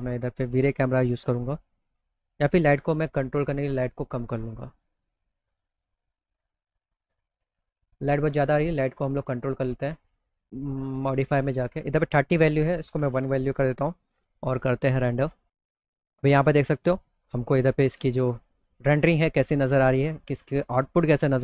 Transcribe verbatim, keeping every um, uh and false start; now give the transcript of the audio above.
मैं इधर पे वीरे कैमरा यूज़ करूँगा, या फिर लाइट को मैं कंट्रोल करने के लिए लाइट को कम कर लूँगा। लाइट बहुत ज़्यादा आ रही है, लाइट को हम लोग कंट्रोल कर लेते हैं मॉडिफाई में जाके। इधर पे थर्टी वैल्यू है, इसको मैं वन वैल्यू कर देता हूँ और करते हैं रेंडर। अभी यहाँ पर देख सकते हो हमको इधर पे इसकी जो रेंडरिंग है कैसी नज़र आ रही है, किसके आउटपुट कैसे नज़र